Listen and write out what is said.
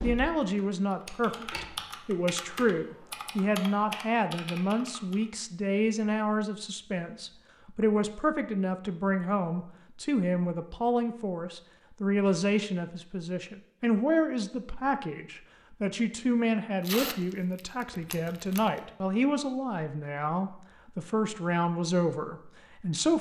The analogy was not perfect. It was true. He had not had the months, weeks, days, and hours of suspense, but it was perfect enough to bring home to him with appalling force the realization of his position. And where is the package that you two men had with you in the taxicab tonight? Well, he was alive now. The first round was over. And so